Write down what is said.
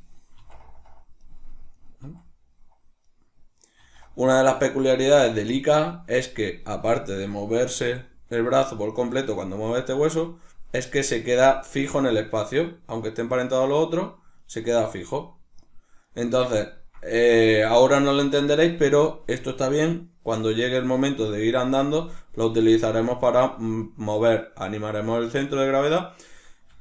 Una de las peculiaridades del ICA es que, aparte de moverse el brazo por completo cuando mueve este hueso, es que se queda fijo en el espacio. Aunque esté emparentado a lo otro, se queda fijo. Entonces, ahora no lo entenderéis, pero esto está bien. Cuando llegue el momento de ir andando, lo utilizaremos para mover, animaremos el centro de gravedad